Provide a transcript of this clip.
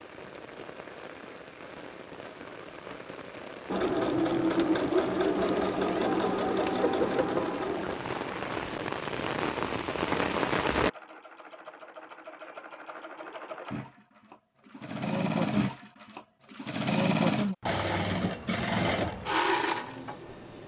(no speech)